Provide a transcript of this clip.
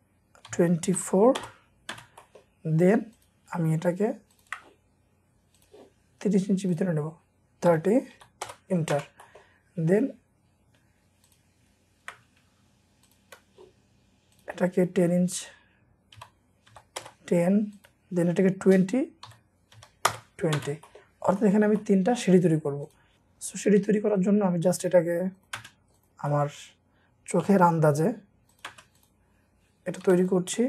24 দেন আমি এটাকে 30 ইঞ্চি ভিতরে নেব 30 এন্টার দেন এটাকে 10 ইঞ্চ 10 দেন এটাকে 20 অর্থাৎ এখানে আমি তিনটা সিঁড়ি তৈরি করব সো সিঁড়ি তৈরি করার জন্য আমি জাস্ট এটাকে আমার চোখের আন্দাজে এটা তৈরি করছি